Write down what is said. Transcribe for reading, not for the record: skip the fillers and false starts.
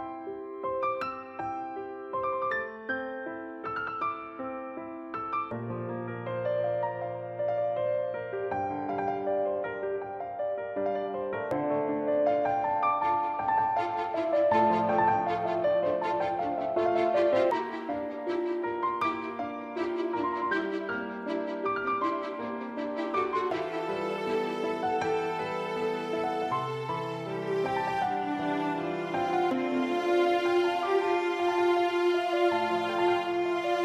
(no speech)